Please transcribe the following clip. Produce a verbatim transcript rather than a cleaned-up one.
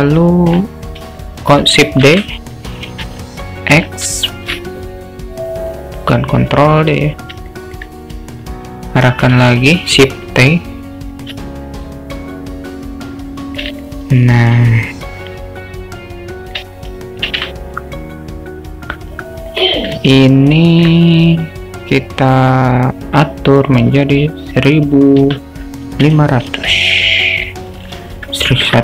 lalu Shift D, X, bukan Control D, arahkan lagi, Shift T. Nah, ini kita atur menjadi seribu lima ratus.